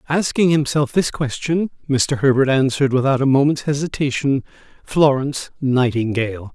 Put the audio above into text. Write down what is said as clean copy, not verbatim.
Asking himself this question, Mr. Herbert answered without a moment's hesitation, Florence Nightingale.